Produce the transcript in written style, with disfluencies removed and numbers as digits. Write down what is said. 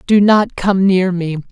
Do not come near me.